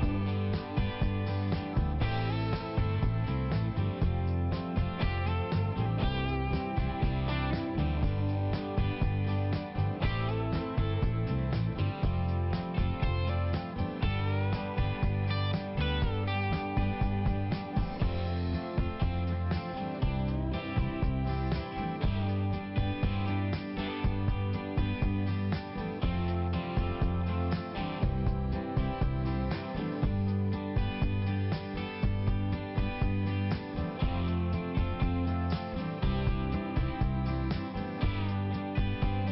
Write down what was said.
(no speech)